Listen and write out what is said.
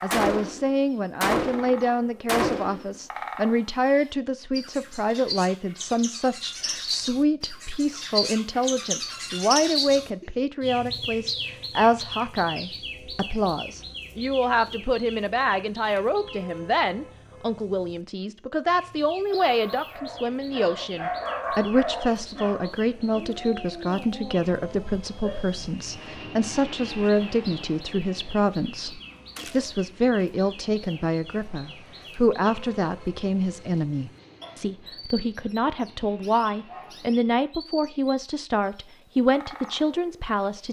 As I was saying, when I can lay down the cares of office and retire to the sweets of private life in some such sweet, peaceful, intelligent, wide-awake, and patriotic place as Hawkeye. Applause. You will have to put him in a bag and tie a rope to him then, Uncle William teased, because that's the only way a duck can swim in the ocean. At which festival a great multitude was gotten together of the principal persons, and such as were of dignity through his province. This was very ill taken by Agrippa, who after that became his enemy. Though he could not have told why, and the night before he was to start, he went to the children's palace to